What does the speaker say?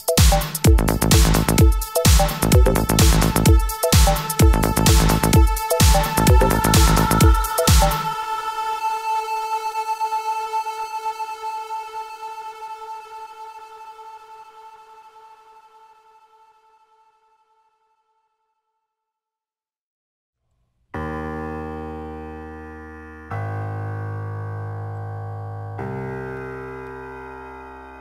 (no speech)